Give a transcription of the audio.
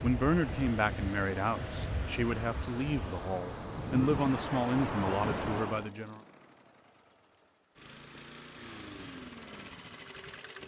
When Bernard came back and married Alice, she would have to leave the Hall and live on the small income allotted to her by the General.